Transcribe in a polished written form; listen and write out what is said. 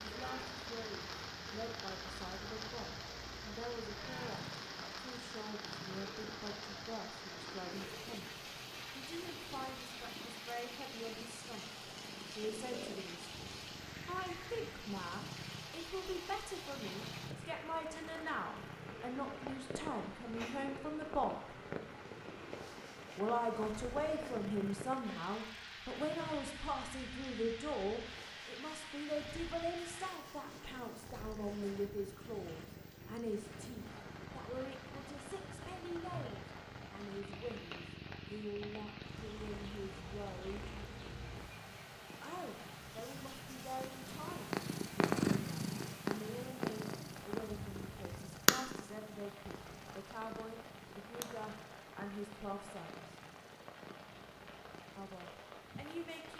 large chariot led by the side of God, and there was a cherub at 2 shoulders near a big box of grass he was driving to him. Did you not find this very heavy on his stomach? So he said to the rooster, I think, ma'am, it will be better for me to get my dinner now and not lose time coming home from the bog. Well, I got away from him somehow, but when I was passing through the door, it must be the devil himself that pounced down on me with his claws, and his teeth that were equal to 6 penny nails, and his wings he lapped in his robe. Oh, then we must be there in time. And they all made away from the place as fast as ever they could, the cowboy, the Gruagach, and his 12 sons. Cowboy, and you may keep